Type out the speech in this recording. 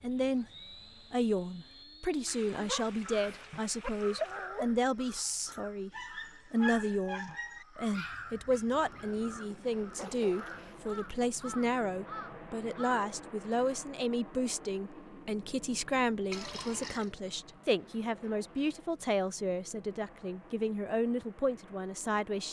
And then a yawn. Pretty soon I shall be dead, I suppose, and they'll be sorry. Another yawn. And it was not an easy thing to do, for the place was narrow, but at last, with Lois and Emmy boosting and Kitty scrambling, it was accomplished. "I think you have the most beautiful tail, sir," said the duckling, giving her own little pointed one a sideways